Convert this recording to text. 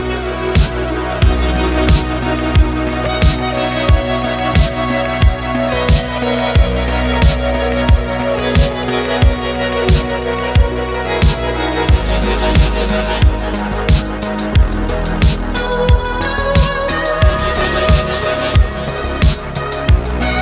(no speech)